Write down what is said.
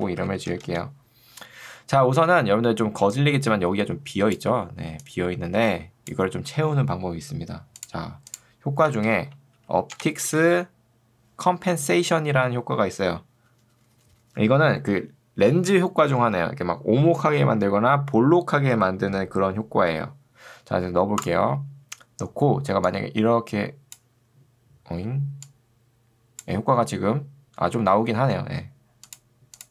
이름을 지을게요. 자, 우선은 여러분들 좀 거슬리겠지만 여기가 좀 비어있죠? 네, 비어있는데 이걸 좀 채우는 방법이 있습니다. 자, 효과 중에 optics compensation이라는 효과가 있어요. 이거는 그 렌즈 효과 중 하나예요. 이렇게 막 오목하게 만들거나 볼록하게 만드는 그런 효과예요. 자, 이제 넣어볼게요. 넣고 제가 만약에 이렇게 네, 효과가 지금 좀 나오긴 하네요. 네.